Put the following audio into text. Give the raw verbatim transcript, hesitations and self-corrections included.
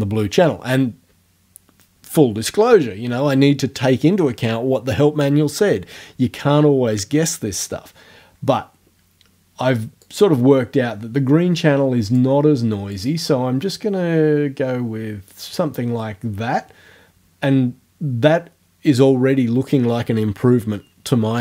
the blue channel. And full disclosure, you know, I need to take into account what the help manual said. You can't always guess this stuff. But I've sort of worked out that the green channel is not as noisy, so I'm just going to go with something like that. And that is already looking like an improvement to my